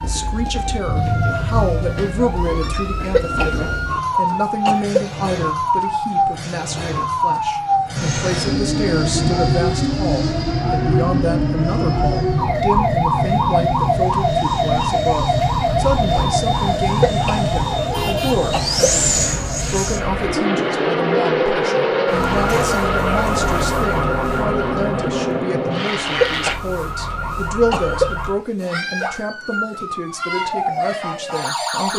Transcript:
A screech of terror, a howl that reverberated through the amphitheater, and nothing remained of either but a heap of macerated flesh. In place of the stairs stood a vast hall, and beyond that another hall, dim in the faint light that filtered through the glass above. Suddenly, something gained behind him, a door, broken off its hinges by the mob pressure, and now it seemed a monstrous thing that proud Atlantis should be at the mercy of these hordes. The drill bits had broken in and trapped the multitudes that had taken refuge there.